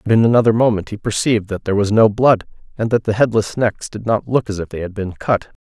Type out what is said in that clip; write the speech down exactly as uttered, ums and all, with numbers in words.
But in another moment he perceived that there was no blood, and that the headless necks did not look as if they had been cut.